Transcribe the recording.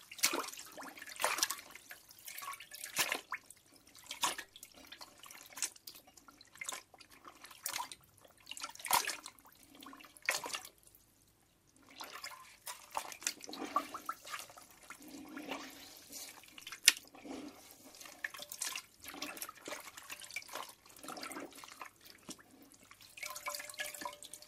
(no speech)